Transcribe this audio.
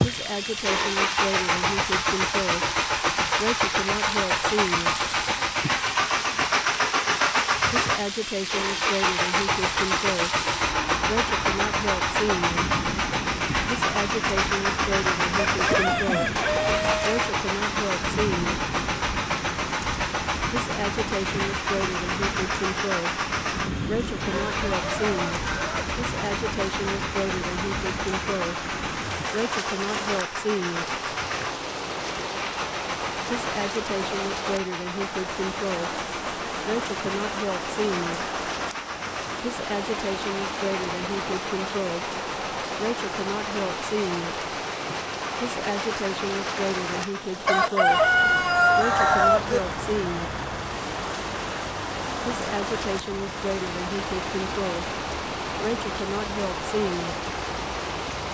His agitation was greater than he could control. Rachel could not help seeing it. His agitation was greater than he could control. Rachel could not help seeing it. His agitation was greater than he could control. Rachel could not help seeing it. His agitation was greater than he could control. Rachel could not help seeing it. His agitation was greater than he could control. Rachel could not help seeing it. His agitation was greater than he could control. Rachel could not help seeing it. His agitation was greater than he could control. Rachel could not help seeing it. His agitation was greater than he could control. Rachel could not help seeing it. His agitation was greater than he could control. Rachel could not help seeing it.